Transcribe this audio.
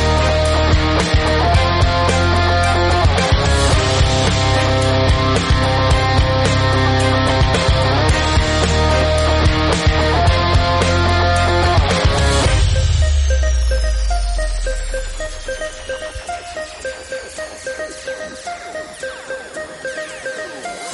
(no speech)